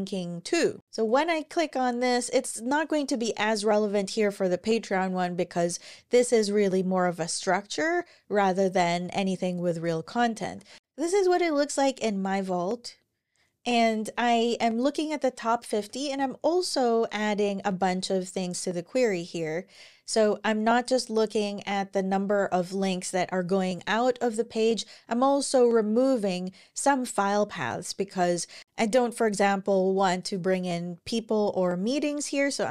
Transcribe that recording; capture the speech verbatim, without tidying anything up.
King two. So when I click on this, it's not going to be as relevant here for the Patreon one because this is really more of a structure rather than anything with real content. This is what it looks like in my vault. And I am looking at the top fifty, and I'm also adding a bunch of things to the query here. So I'm not just looking at the number of links that are going out of the page, I'm also removing some file paths because I don't, for example, want to bring in people or meetings here. So